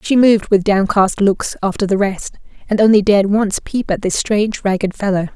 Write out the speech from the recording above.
She moved with downcast looks after the rest, and only dared once peep at this strange, ragged fellow.